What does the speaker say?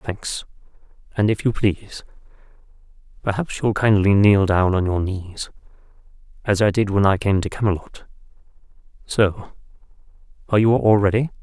Thanks. And if you please, perhaps you'll kindly kneel down on your knees, as I did when I came to Camelot. So, are you all ready?